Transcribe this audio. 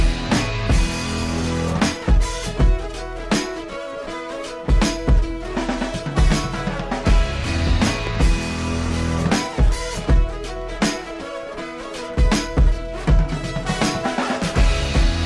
(no speech)